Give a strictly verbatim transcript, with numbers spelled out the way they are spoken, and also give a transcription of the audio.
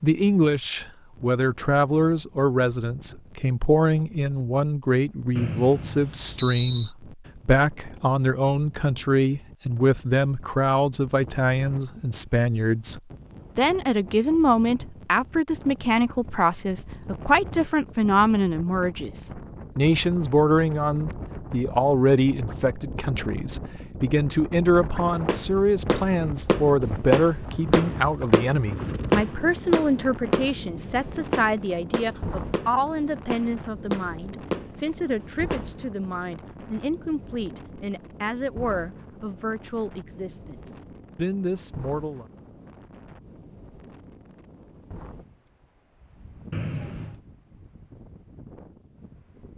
The English, whether travelers or residents, came pouring in one great revulsive stream, back on their own country, and with them crowds of Italians and Spaniards. Then, at a given moment, after this mechanical process, a quite different phenomenon emerges. Nations bordering on the already infected countries begin to enter upon serious plans for the better keeping out of the enemy. My personal interpretation sets aside the idea of all independence of the mind, since it attributes to the mind an incomplete and, as it were, a virtual existence. In this mortal life.